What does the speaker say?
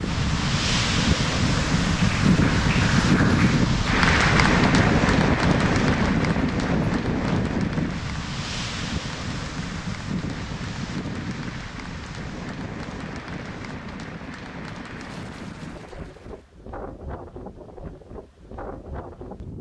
(no speech)